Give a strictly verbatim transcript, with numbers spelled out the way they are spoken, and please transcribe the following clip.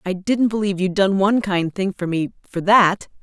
I didn't believe you'd done one kind thing for me for that.